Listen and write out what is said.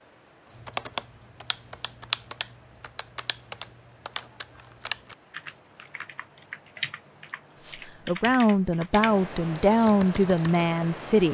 Around and about and down to the Man City.